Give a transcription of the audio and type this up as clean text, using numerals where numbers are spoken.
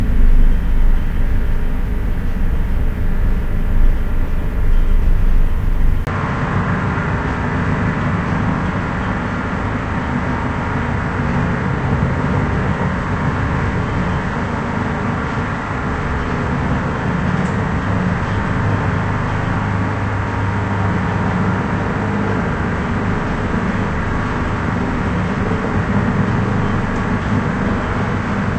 (no speech)